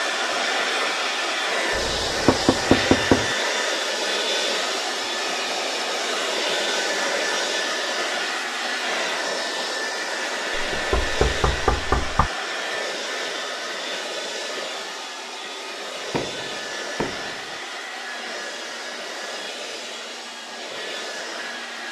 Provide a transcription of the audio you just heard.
(no speech)